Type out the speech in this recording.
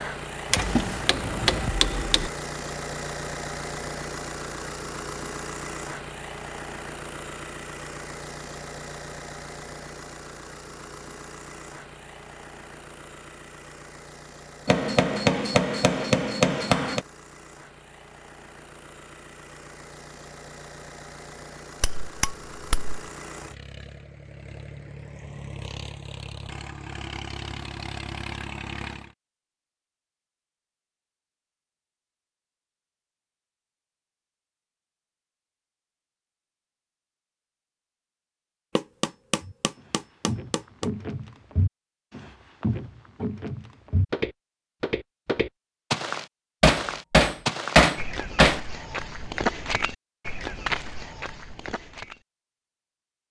(no speech)